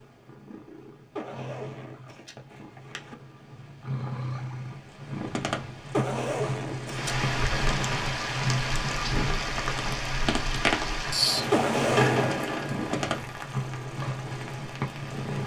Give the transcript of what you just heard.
(no speech)